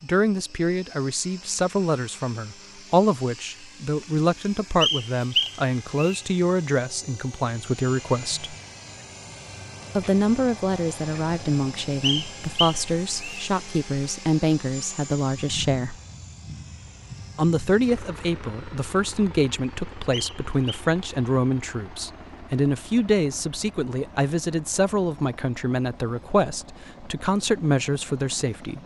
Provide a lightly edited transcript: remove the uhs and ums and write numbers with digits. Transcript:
During this period, I received several letters from her, all of which, though reluctant to part with them, I enclosed to your address in compliance with your request. Of the number of letters that arrived in Monkshaven, the Fosters, shopkeepers, and bankers had the largest share. On the 30th of April, the first engagement took place between the French and Roman troops, and in a few days subsequently I visited several of my countrymen at their request to concert measures for their safety,